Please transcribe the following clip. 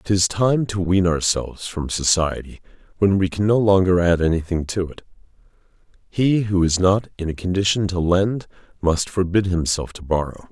'Tis time to wean ourselves from society when we can no longer add anything to it. He who is not in a condition to lend must forbid himself to borrow.